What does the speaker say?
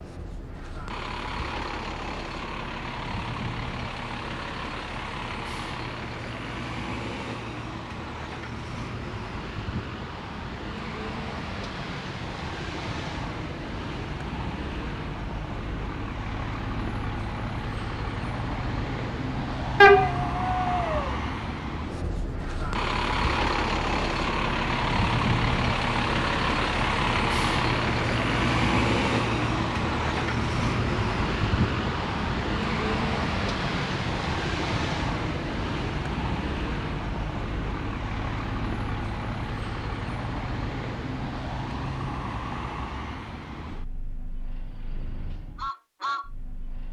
(no speech)